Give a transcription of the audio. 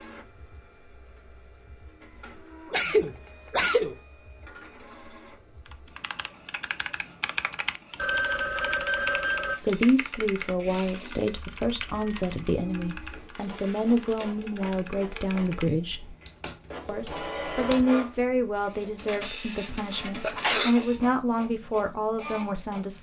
So these three for a while stayed the first onset of the enemy, and the men of Rome meanwhile break down the bridge. Of course, but they knew very well they deserved the punishment, and it was not long before all of them were sound asleep.